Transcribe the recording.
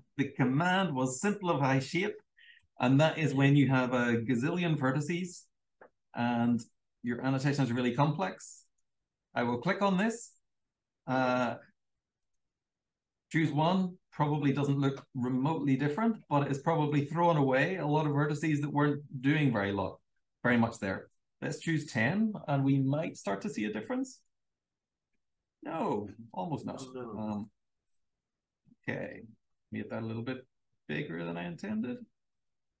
the command was simplify shape, and that is when you have a gazillion vertices and your annotation is really complex. I will click on this. Choose one. Probably doesn't look remotely different, but it's probably thrown away a lot of vertices that weren't doing very much there. Let's choose 10, and we might start to see a difference. No, almost not. Okay, make that a little bit bigger than I intended.